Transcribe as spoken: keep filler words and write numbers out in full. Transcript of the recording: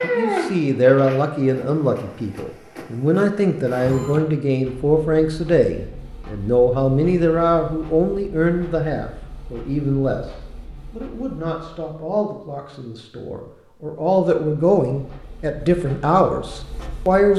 You see, there are lucky and unlucky people. And when I think that I am going to gain four francs a day, and know how many there are who only earn the half, or even less, but it would not stop all the clocks in the store, or all that were going at different hours. Wires